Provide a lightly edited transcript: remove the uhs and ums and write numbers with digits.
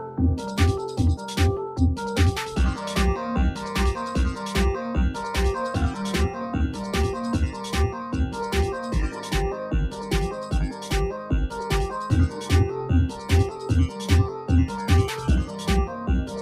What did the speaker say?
(no speech)